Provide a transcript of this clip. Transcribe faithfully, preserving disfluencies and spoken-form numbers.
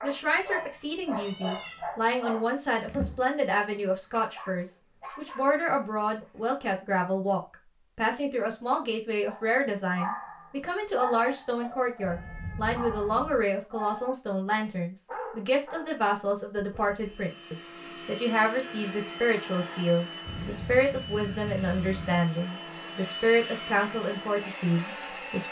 The shrines are of exceeding beauty, lying on one side of a splendid avenue of Scotch firs, which border a broad, well kept gravel walk. Passing through a small gateway of rare design, we come into a large stone courtyard, lined with a long array of colossal stone lanterns, the gift of the vassals of the departed prince, that you have received the spiritual seal, the spirit of wisdom and understanding, the spirit of counsel and fortitude, the